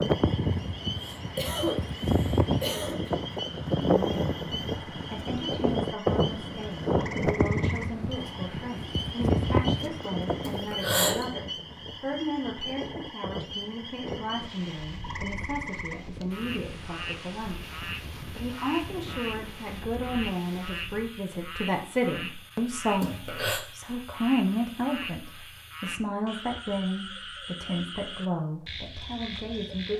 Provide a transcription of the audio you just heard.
Ferdinand repaired the tower to communicate with Glastonbury the necessity of his immediate comfort to London. But he also assured that good old man of his brief visit to that city. So kind and eloquent. The smiles that ring, the tints that glow, that tell of days and good